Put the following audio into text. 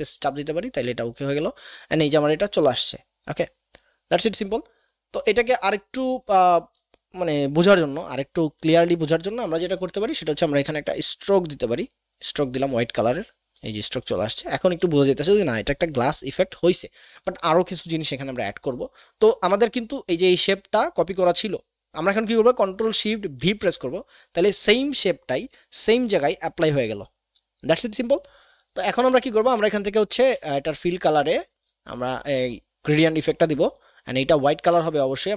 চাপ দিতে পারি তাহলে এটা ওকে হয়ে গেল এন্ড এই যে আমার এটা চলে আসছে ওকে দ্যাটস ইট সিম্পল তো এটাকে আরেকটু মানে বোঝার জন্য আরেকটু ক্লিয়ারলি বোঝার জন্য আমরা যেটা করতে পারি সেটা হচ্ছে আমরা এখানে একটা স্ট্রোক দিতে পারি স্ট্রোক দিলাম হোয়াইট কালারের এই যে স্ট্রোক চলে আসছে এখন একটু বোঝা যাচ্ছে যে না এটা একটা গ্লাস ইফেক্ট হইছে বাট আরো কিছু জিনিস এখানে আমরা অ্যাড করব তো আমাদের কিন্তু এই যে এই শেপটা কপি করা ছিল আমরা এখন কি করব কন্ট্রোল শিফট ভি প্রেস করব তাহলে সেম শেপটাই সেম জায়গায় অ্যাপ্লাই হয়ে গেল দ্যাটস ইট সিম্পল তো এখন আমরা কি করব আমরা এখান থেকে হচ্ছে এটার ফিল কালারে আমরা এই গ্রেডিয়েন্ট ইফেক্টটা দিব এন্ড এটা হোয়াইট কালার হবে অবশ্যই